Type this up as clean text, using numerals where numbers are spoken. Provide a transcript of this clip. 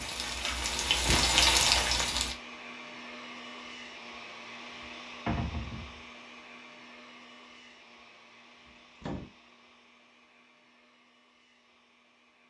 (no speech)